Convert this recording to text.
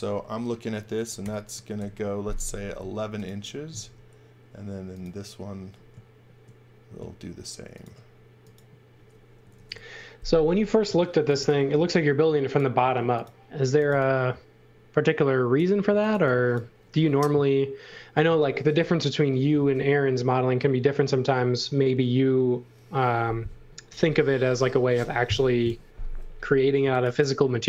So I'm looking at this, and that's going to go, let's say, 11 inches. And then in this one, we'll do the same. So when you first looked at this thing, it looks like you're building it from the bottom up. Is there a particular reason for that, or do you normally, I know like the difference between you and Aaron's modeling can be different sometimes. Maybe you think of it as like a way of actually creating it out of physical material.